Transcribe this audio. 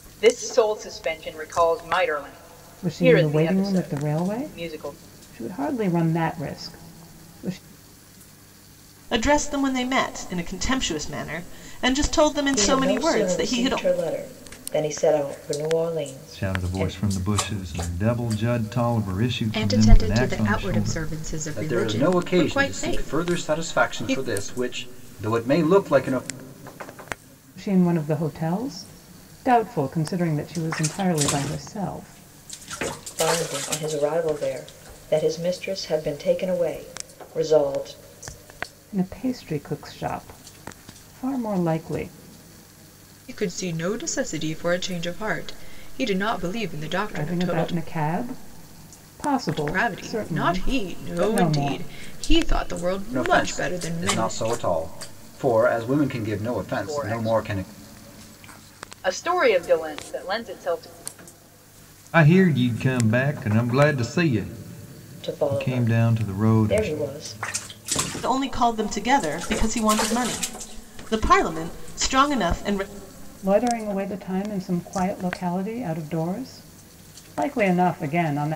This soul suspension recalls Miterland. Was she in the waiting room at the railway? Musical. She would hardly run that risk. Addressed them when they met, in a contemptuous manner, and just told them in so many words that he had her letter. Then he set out for New Orleans. Shouted a voice from the bushes, and Devil Judd Tolliver issued from them with an axe on the outward observances of religion. There is no occasion to seek further satisfaction for this, which, though it may look like an... Was she in one of the hotels? Doubtful, considering that she was entirely by herself. Finding, on his arrival there, that his mistress had been taken away, resolved... In a pastry cook's shop. Far more likely. He could see no necessity for a change of heart. He did not believe in the doctrine of total... Driving about in a cab? Possible, gravity. Certainly. Not he. No, indeed. More. He thought the world much better than men. It's not so at all. For, as women can give no offense, no more can... A story of Delen's that lends itself to... I heard you'd come back, and I'm glad to see you. To follow he came down to the road. There he was. He only called them together because he wanted money. The Parliament, strong enough and... Loitering away the time in some quiet locality out of doors? Likely enough, again, on that...